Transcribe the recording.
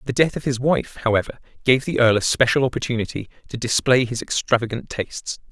The death of his wife, however, gave the Earl a special opportunity to display his extravagant tastes.